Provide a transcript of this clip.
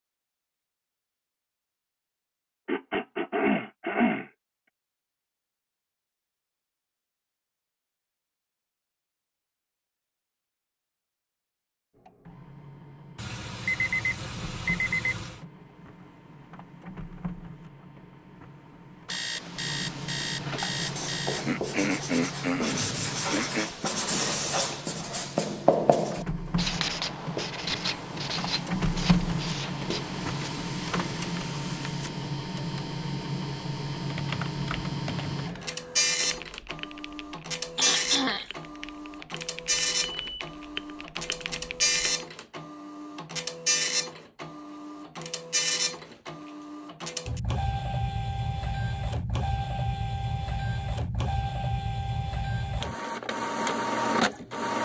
(no speech)